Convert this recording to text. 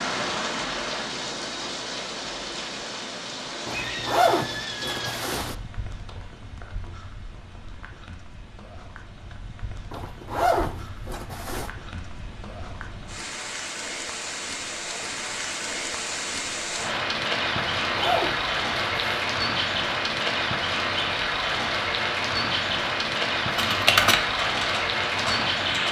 (no speech)